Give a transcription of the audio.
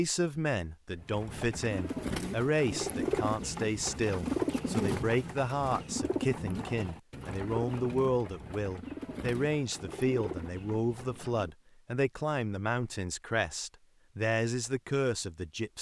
race of men that don't fit in, a race that can't stay still, so they break the hearts of kith and kin, and they roam the world at will. They range the field and they rove the flood, and they climb the mountain's crest. Theirs is the curse of the gypsy.